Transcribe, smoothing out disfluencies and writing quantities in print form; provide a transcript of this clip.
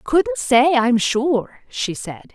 "Couldn't say, I'm sure," she said.